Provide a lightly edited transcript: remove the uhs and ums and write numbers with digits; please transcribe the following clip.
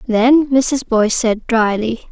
Then Mrs. Boyce said dryly,